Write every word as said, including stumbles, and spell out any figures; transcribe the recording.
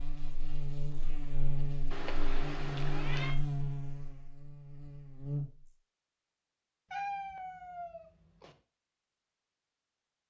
(no speech)